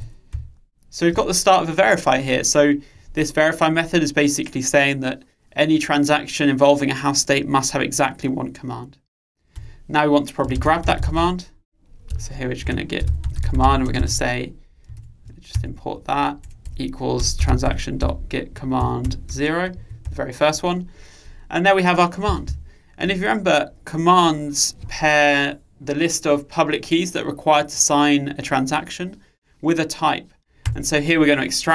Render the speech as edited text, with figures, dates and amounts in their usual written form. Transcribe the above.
So we've got the start of a verify here. So this verify method is basically saying that any transaction involving a house state must have exactly one command. Now we want to probably grab that command. So here we're just going to get the command and we're going to say, just import that equals transaction.get command 0, the very first one. And there we have our command. And if you remember, commands pair the list of public keys that are required to sign a transaction with a type. And so here we're going to extract